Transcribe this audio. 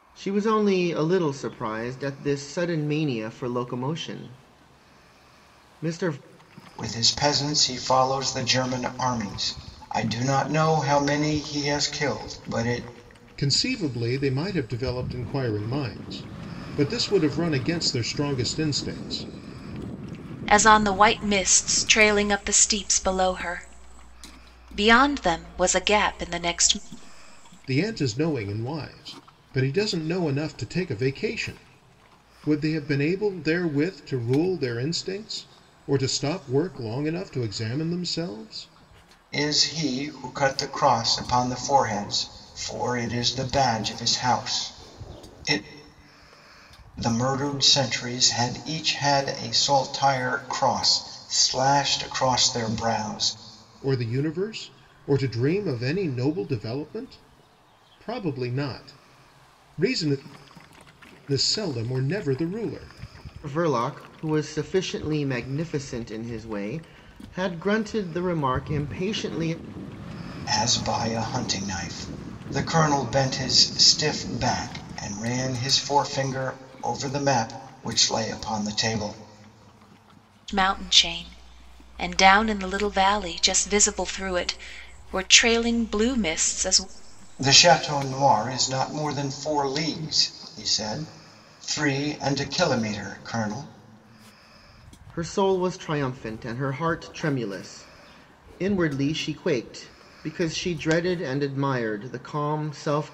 She was only a little surprised at this sudden mania for locomotion. With his peasants he follows the German armies. I do not know how many he has killed, but Conceivably, they might have developed inquiring minds, but this would have run against their strongest instincts. As on the white mists trailing up the steeps below her. Beyond them was a gap in the next. The ant is knowing and wise, but he doesn't know enough to take a vacation. Would they have been able therewith to rule their instincts, or to stop work long enough to examine themselves? Is he who cut the cross upon the foreheads, for it is the badge of his house. The murdered sentries had each had a saltire cross slashed across their brows. Or the universe? Or to dream of any noble development? Probably not. Reason is seldom or never the ruler. Verloc, who was sufficiently magnificent in his way, had grunted the remark impatiently. As by a hunting knife, the colonel bent his stiff back and ran his forefinger over the map which lay upon the table. Mountain chain, and down in the little valley just visible through it were trailing blue mists as The Chateau Noir is not more than 4 leagues, he said. 3 and a kilometer, Colonel. Her soul was triumphant and her heart tremulous. Inwardly she quaked, because she dreaded and admired the calm self